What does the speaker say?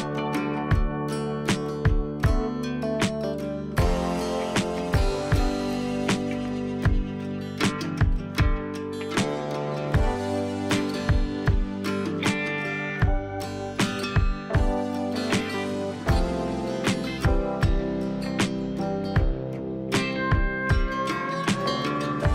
(no speech)